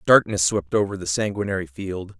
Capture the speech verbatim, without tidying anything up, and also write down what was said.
Darkness swept over the sanguinary field,